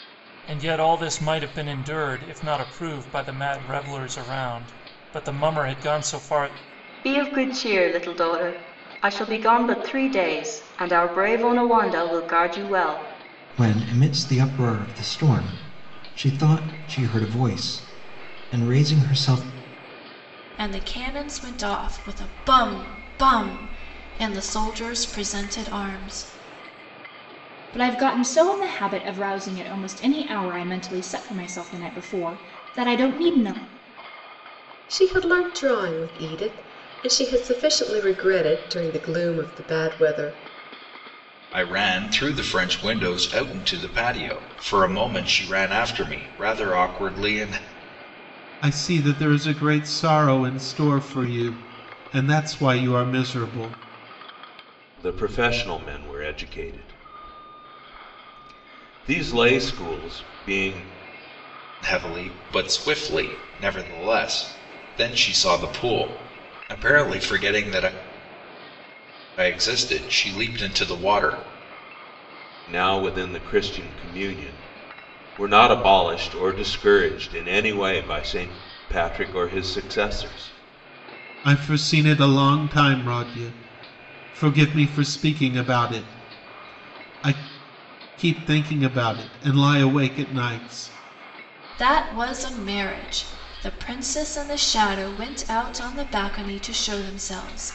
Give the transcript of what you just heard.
And yet all this might have been endured, if not approved, by the mad revellers around. But the mummer had gone so far. Be of good cheer, little daughter. I shall be gone but 3 days, and our brave Onawandah will guard you well. When, amidst the uproar of the storm, she thought she heard a voice, and raising herself, and the cannons went off with a bum, bum, and the soldiers presented arms. But I've gotten so in the habit of rousing at almost any hour I mentally set for myself the night before, that I don't need another. She had learned drawing with Edith, and she had sufficiently regretted during the gloom of the bad weather. I ran through the French windows out into the patio. For a moment she ran after me, rather awkwardly, and I see that there is a great sorrow in store for you, and that's why you are miserable. The professional men were educated. These lay schools, being heavily, but swiftly, nevertheless. Then she saw the pool. Apparently forgetting that I existed, she leaped into the water. Now within the Christian communion, were not abolished or discouraged in any way by St. Patrick or his successors. I've foreseen it a long time, Rodya. Forgive me for speaking about it. I keep thinking about it and lie awake at nights. That was a marriage. The princess and the shadow went out on the balcony to show themselves.